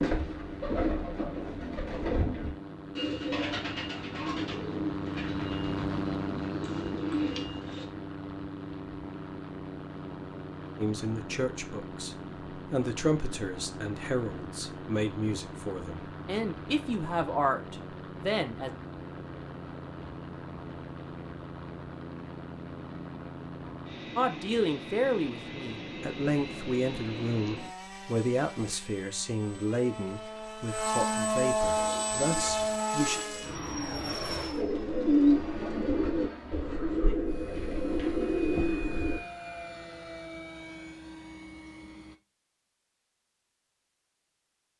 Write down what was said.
In the church books, and the trumpeters and heralds made music for them. And if you have art, then not dealing fairly with me. At length we entered a room where the atmosphere seemed laden with hot vapour. Thus we should...